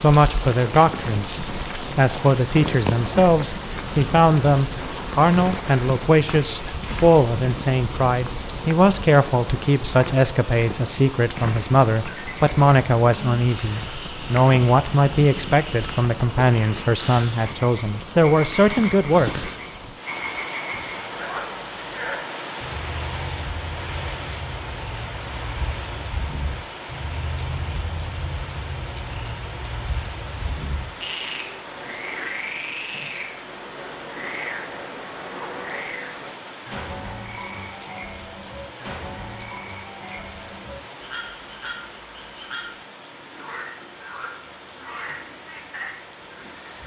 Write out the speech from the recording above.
so much for their doctrines. As for the teachers themselves, he found them carnal and loquacious, full of insane pride. He was careful to keep such escapades a secret from his mother, but Monica was uneasy, knowing what might be expected from the companions her son had chosen. There were certain good works